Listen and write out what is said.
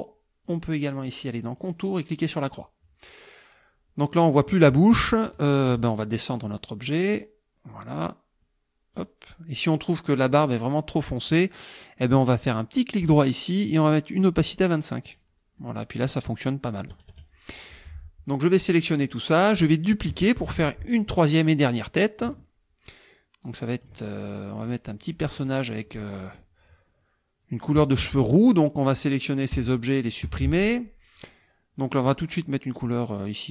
On peut également ici aller dans Contour et cliquer sur la croix. Donc là, on voit plus la bouche. On va descendre notre objet. Voilà. Hop. Et si on trouve que la barbe est vraiment trop foncée, on va faire un petit clic droit ici et on va mettre une opacité à 25. Voilà. Puis là, ça fonctionne pas mal. Donc je vais sélectionner tout ça. Je vais dupliquer pour faire une troisième et dernière tête. Donc ça va être, on va mettre un petit personnage avec une couleur de cheveux roux. Donc on va sélectionner ces objets et les supprimer. Donc là on va tout de suite mettre une couleur ici